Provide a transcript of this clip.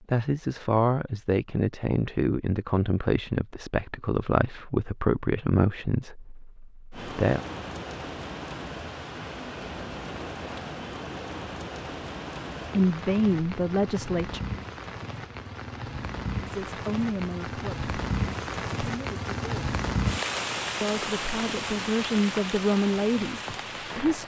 That is as far as they can attain to in the contemplation of the spectacle of life with appropriate emotions. In vain the legislature exists only among courts, as the private diversions of the Roman ladies. These